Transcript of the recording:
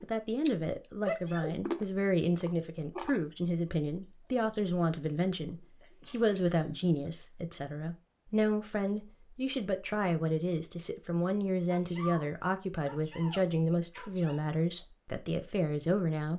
But at the end of it, like the Rhine, is very insignificant, proved, in his opinion, the author's want of invention. He was without genius, etc. Now, friend, you should but try what it is to sit from one year's end to the other occupied with and judging the most trivial matters. That the affair is over now,